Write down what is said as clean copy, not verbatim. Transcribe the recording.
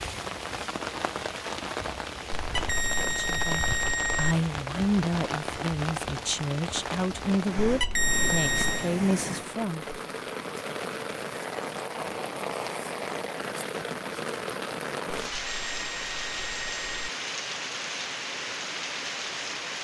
I wonder if there is a church out in the wood. Next came Mrs. Frog.